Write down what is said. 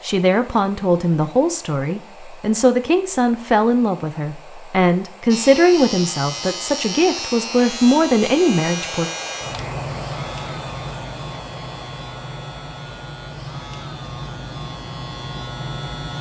She thereupon told him the whole story, and so the king's son fell in love with her, and, considering with himself that such a gift was worth more than any marriage portion,